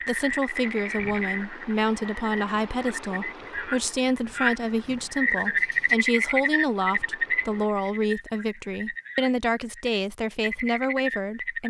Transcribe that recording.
The central figure is a woman, mounted upon a high pedestal, which stands in front of a huge temple, and she is holding aloft the laurel wreath of victory. But in the darkest days, their faith never wavered, and